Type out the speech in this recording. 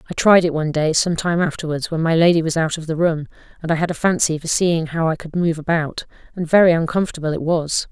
I tried it one day, some time afterwards, when my lady was out of the room, and I had a fancy for seeing how I could move about, and very uncomfortable it was.